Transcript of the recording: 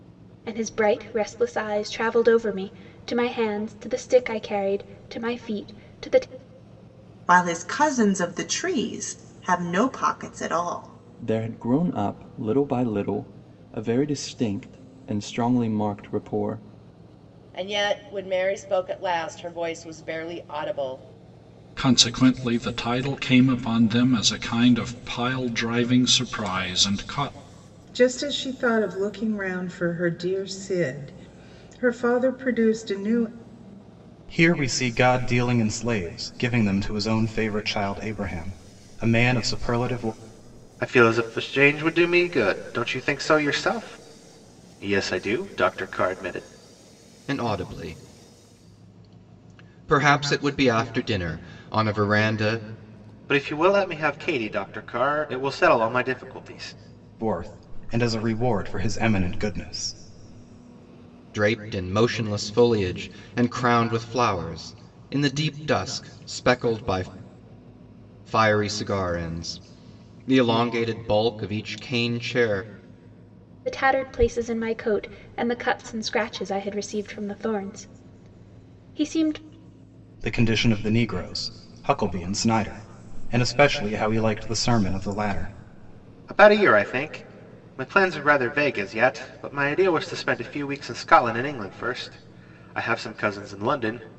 And his bright restless eyes travelled over me, to my hands, to the stick I carried, to my feet, to the while his cousins of the trees have no pockets at all. There had grown up, little by little, a very distinct and strongly marked rapport. And yet, when Mary spoke at last, her voice was barely audible. Consequently, the title came upon them as a kind of pile-driving surprise and caught. Just as she thought of looking round for her dear Sid, her father produced a new... Here we see God dealing in slaves, giving them to his own favorite child Abraham, a man of superlative... I feel as if exchange would do me good. Don't you think so yourself? Yes, I do, Dr. Carr admitted. Inaudibly. Perhaps it would be after dinner, on a veranda. But if you will let me have Katie, Dr. Carr, it will settle all my difficulties. Worth, and as a reward for his eminent goodness. Draped in motionless foliage and crowned with flowers, in the deep dusk, speckled by fiery cigar ends, the elongated bulk of each cane chair, the tattered places in my coat, and the cuts and scratches I had received from the thorns. He seemed... The condition of the Negroes, Huckleby and Snyder, and especially how he liked the sermon of the latter. About a year, I think. My plans are rather vague as yet, but my idea was to spend a few weeks in Scotland and England first. I have some cousins in London,